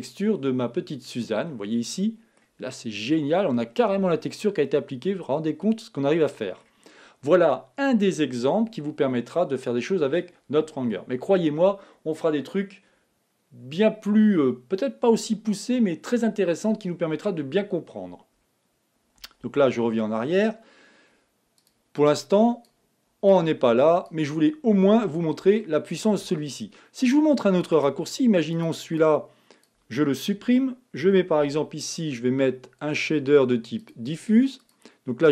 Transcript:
texture de ma petite Suzanne. Vous voyez ici, là c'est génial, on a carrément la texture qui a été appliquée. Vous vous rendez compte ce qu'on arrive à faire. Voilà un des exemples qui vous permettra de faire des choses avec NoteWrangler. Mais croyez-moi, on fera des trucs bien plus, peut-être pas aussi poussés, mais très intéressants qui nous permettra de bien comprendre. Donc là, je reviens en arrière. Pour l'instant, on n'en est pas là, mais je voulais au moins vous montrer la puissance de celui-ci. Si je vous montre un autre raccourci, imaginons celui-là, je le supprime. Je mets par exemple ici, je vais mettre un shader de type diffuse. Donc là,